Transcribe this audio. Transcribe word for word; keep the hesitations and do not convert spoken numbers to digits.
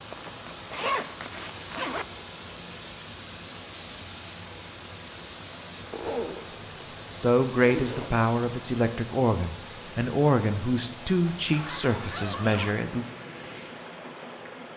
So great is the power of its electric organ, an organ whose two chief surfaces measure at